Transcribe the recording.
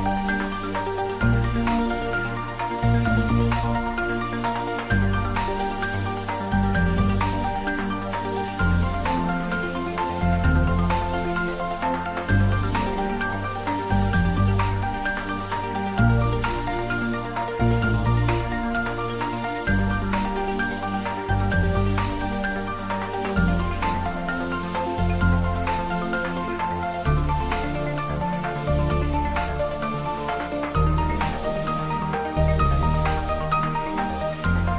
(no speech)